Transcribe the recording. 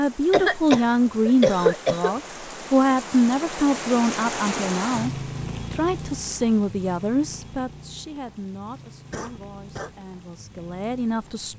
A beautiful young green-brown frog, who had never felt grown up until now, tried to sing with the others, but she had not a strong voice and was glad enough to